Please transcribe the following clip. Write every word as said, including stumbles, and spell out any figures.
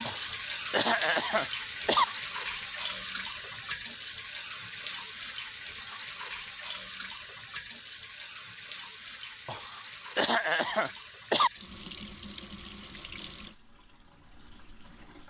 (no speech)